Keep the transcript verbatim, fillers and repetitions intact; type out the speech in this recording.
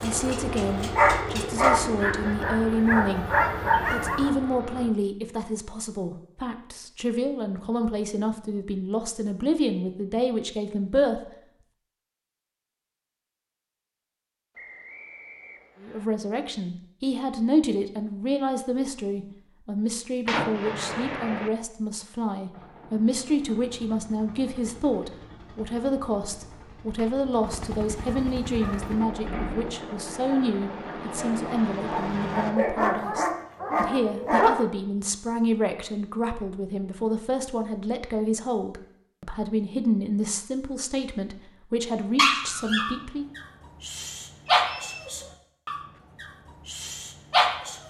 I see it again, just as I saw it in the early morning, but even more plainly, if that is possible. Facts, trivial and commonplace enough to have been lost in oblivion with the day which gave them birth, of resurrection. He had noted it and realized the mystery, a mystery before which sleep and rest must fly, a mystery to which he must now give his thought, whatever the cost, whatever the loss to those heavenly dreams the magic of which was so new it seemed to envelope him in the balmy paradise. And here the other demon sprang erect and grappled with him before the first one had let go his hold, had been hidden in this simple statement which had reached some deeply